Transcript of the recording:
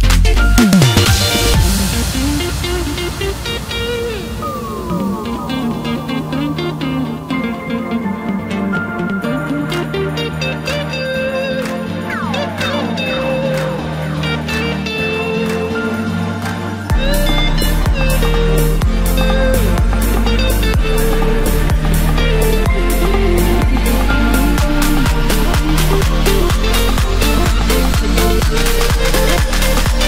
(no speech)